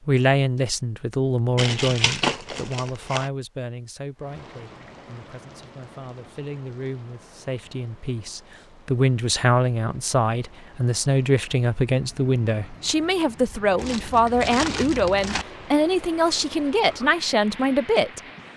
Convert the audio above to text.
We lay and listened with all the more enjoyment that while the fire was burning so brightly, in the presence of my father, filling the room with safety and peace, the wind was howling outside, and the snow drifting up against the window. She may have the throne and father and Udo and anything else she can get, and I shan't mind a bit.